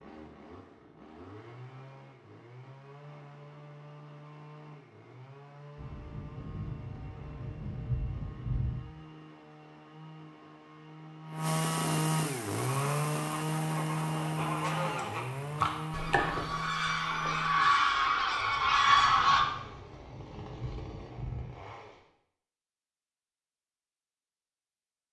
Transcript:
(no speech)